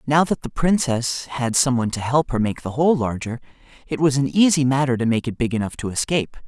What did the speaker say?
Now that the princess had someone to help her make the hole larger, it was an easy matter to make it big enough to escape.